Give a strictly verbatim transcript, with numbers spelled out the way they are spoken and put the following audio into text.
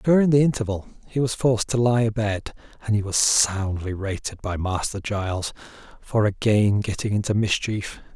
During the interval, he was forced to lie abed, and he was soundly rated by Master Giles for again getting into mischief,